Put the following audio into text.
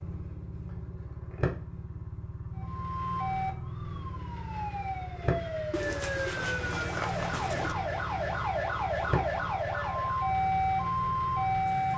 (no speech)